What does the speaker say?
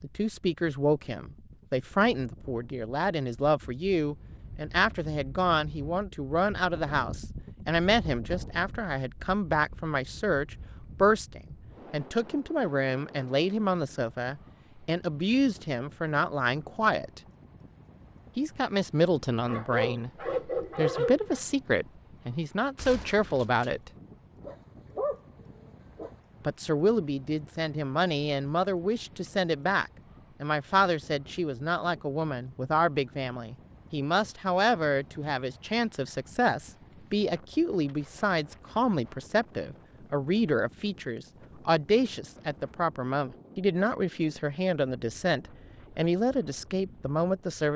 The two speakers woke him. They frightened the poor dear lad in his love for you, and after they had gone he wanted to run out of the house, and I met him just after I had come back from my search, bursting, and took him to my room and laid him on the sofa, and abused him for not lying quiet. He's got Miss Middleton on the brain. There's a bit of a secret, and he's not so cheerful about it. But Sir Willoughby did send him money, and mother wished to send it back, and my father said she was not like a woman with our big family. He must, however, to have his chance of success, be acutely besides calmly perceptive, a reader of features, audacious at the proper moment. He did not refuse her hand on the descent, and he let it escape the moment the servant